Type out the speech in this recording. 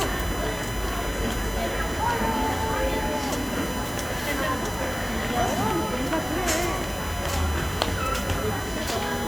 (no speech)